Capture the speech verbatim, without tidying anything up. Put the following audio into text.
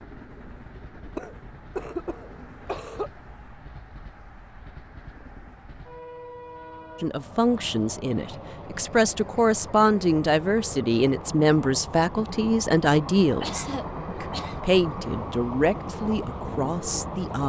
of functions in it expressed a corresponding diversity in its members' faculties and ideals, painted directly across the eye.